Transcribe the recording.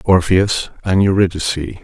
Orpheus and Eurydice.